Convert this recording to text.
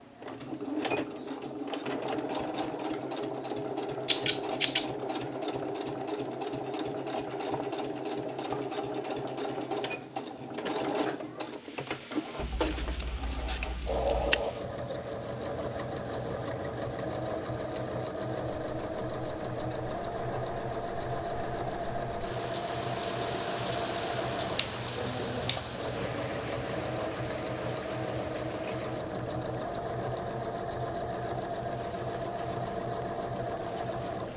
(no speech)